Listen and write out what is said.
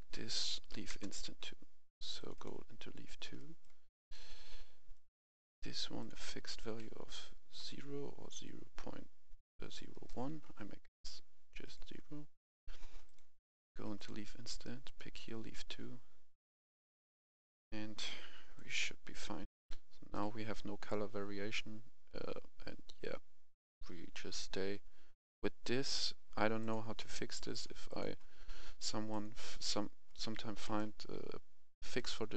this leaf instant 2. So go into leaf 2. This one a fixed value of 0 or 0.01. I make it just 0. Go into leaf instant, pick here leaf 2, and we should be fine. So now we have no color variation, and yeah, we just stay with this. I don't know how to fix this. If I sometime find a fix for this,